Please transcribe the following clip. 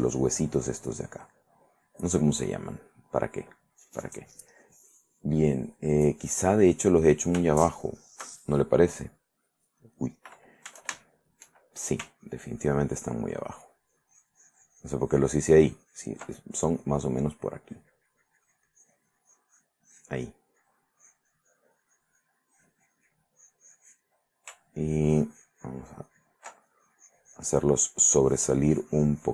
los huesitos estos de acá. No sé cómo se llaman. ¿Para qué? Bien, quizá de hecho los he hecho muy abajo. ¿No le parece? Uy. Sí, definitivamente están muy abajo. No sé por qué los hice ahí. Sí, son más o menos por aquí. Ahí. Y vamos a hacerlos sobresalir un poco.